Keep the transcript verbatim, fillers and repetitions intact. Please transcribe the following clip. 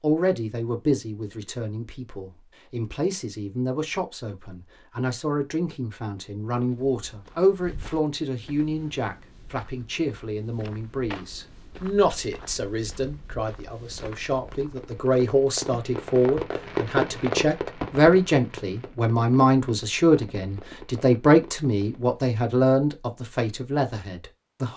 Already they were busy with returning people. In places even there were shops open, and I saw a drinking fountain running water. Over it flaunted a Union Jack, flapping cheerfully in the morning breeze. "Not it, Sir Risdon," cried the other so sharply that the grey horse started forward and had to be checked. Very gently, when my mind was assured again, did they break to me what they had learned of the fate of Leatherhead. The